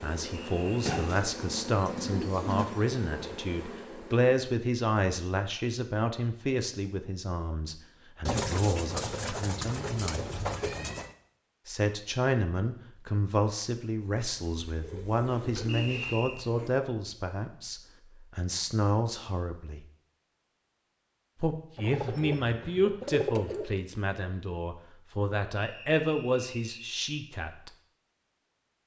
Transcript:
As he falls, the Lascar starts into a half-risen attitude, glares with his eyes, lashes about him fiercely with his arms, and draws a phantom knife. Said Chinaman convulsively wrestles with one of his many gods or devils, perhaps, and snarls horribly. "Forgive me, my beautiful," pleads Madame Dor, "for that I ever was his she-cat."